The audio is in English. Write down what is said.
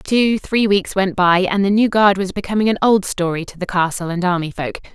2-3 weeks went by, and the new guard was becoming an old story to the castle and army folk.